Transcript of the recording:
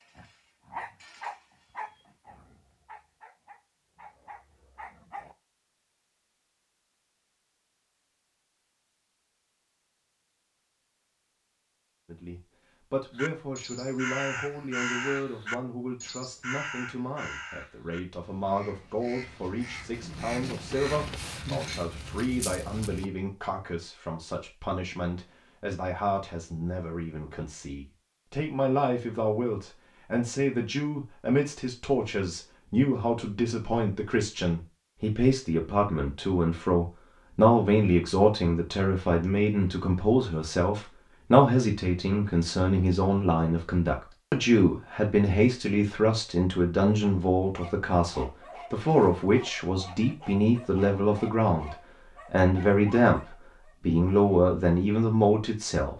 But wherefore should I rely wholly on the word of one who will trust nothing to mine? At the rate of a mark of gold for each 6 pounds of silver, thou shalt free thy unbelieving carcass from such punishment as thy heart has never even conceived. Take my life if thou wilt, and say the Jew, amidst his tortures, knew how to disappoint the Christian. He paced the apartment to and fro, now vainly exhorting the terrified maiden to compose herself, now hesitating concerning his own line of conduct. The Jew had been hastily thrust into a dungeon vault of the castle, the floor of which was deep beneath the level of the ground, and very damp, being lower than even the moat itself.